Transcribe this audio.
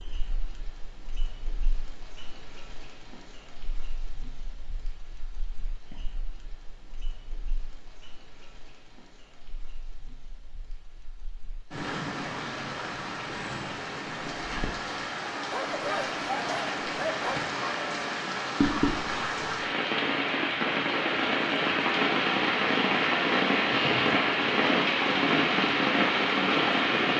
(no speech)